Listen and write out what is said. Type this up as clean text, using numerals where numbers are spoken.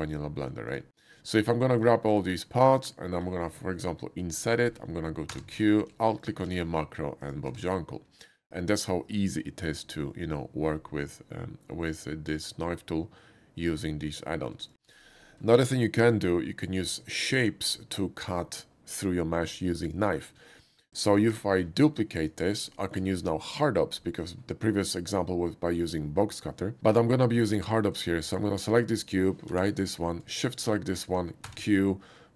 vanilla blender, right? So if I'm going to grab all these parts and I'm going to, for example, insert it, I'm going to go to Q, Alt click on here macro and Bob's your uncle. And that's how easy it is to, you know, work with this knife tool using these add-ons. Another thing you can do, you can use shapes to cut through your mesh using knife. So if I duplicate this, I can use now hard ops, because the previous example was by using box cutter, but I'm going to be using hard ops here. So I'm going to select this cube, right, this one, shift select this one, Q,